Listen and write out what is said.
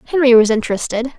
Henry was interested.